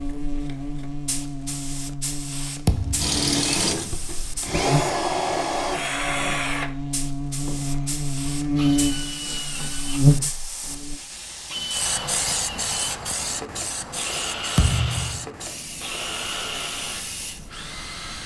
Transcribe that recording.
(no speech)